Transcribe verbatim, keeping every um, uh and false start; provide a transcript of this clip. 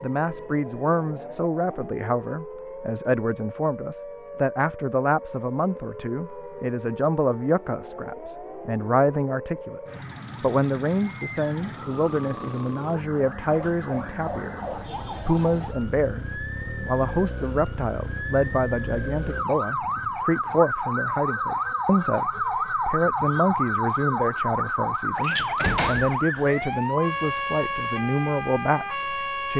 The mass breeds worms so rapidly, however, as Edwards informed us, that after the lapse of a month or two, it is a jumble of yucca scraps and writhing articulates. But when the rains descend, the wilderness is a menagerie of tigers and tapirs, pumas and bears, while a host of reptiles, led by the gigantic boa, creep forth from their hiding place. Insects, parrots and monkeys resume their chatter for a season, and then give way to the noiseless flight of innumerable bats,